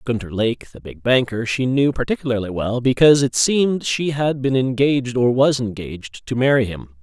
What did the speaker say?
Gunter Lake, the big banker, she knew particularly well because it seemed she had been engaged or was engaged to marry him.